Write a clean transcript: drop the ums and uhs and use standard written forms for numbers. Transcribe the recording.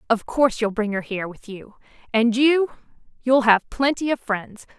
Of course you'll bring her here with you. And you'll have plenty of friends,